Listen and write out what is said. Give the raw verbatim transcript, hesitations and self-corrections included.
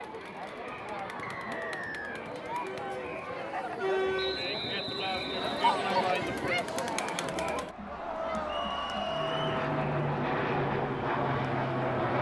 (no speech)